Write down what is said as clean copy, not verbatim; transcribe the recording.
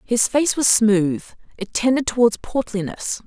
His face was smooth. It tended towards portliness.